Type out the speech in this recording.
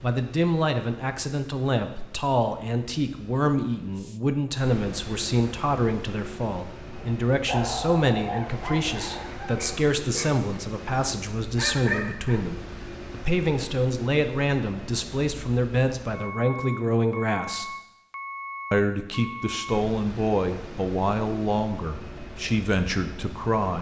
By the dim light of an accidental lamp, tall, antique, worm-eaten, wooden tenements were seen tottering to their fall, in directions so many and capricious that scarce the semblance of a passage was discernible between them. The paving stones lay at random, displaced from their beds by the rankly growing grass. To keep the stolen boy a while longer, she ventured to cry.